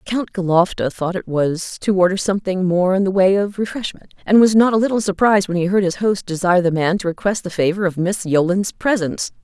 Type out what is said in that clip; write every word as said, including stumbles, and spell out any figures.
Count Galofta thought it was to order something more in the way of refreshment, and was not a little surprised when he heard his host desire the man to request the favor of Miss Yoland's presence.